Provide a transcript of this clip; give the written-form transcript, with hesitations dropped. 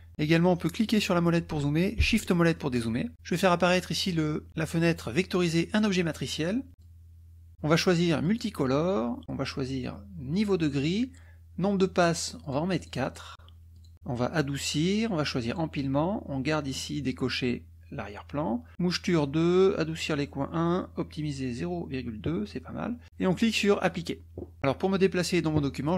Également, on peut cliquer sur la molette pour zoomer, Shift molette pour dézoomer. Je vais faire apparaître ici la fenêtre vectoriser un objet matriciel. On va choisir multicolore, on va choisir niveau de gris, nombre de passes, on va en mettre 4. On va adoucir, on va choisir empilement, on garde ici décoché l'arrière-plan. Moucheture 2, adoucir les coins 1, optimiser 0,2, c'est pas mal. Et on clique sur appliquer. Alors pour me déplacer dans mon document,